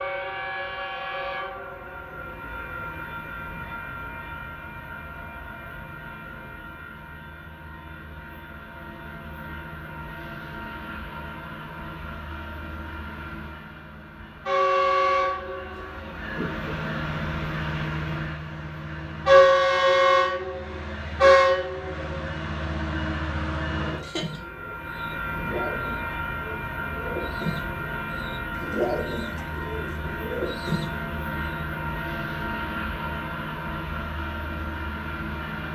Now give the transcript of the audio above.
(no speech)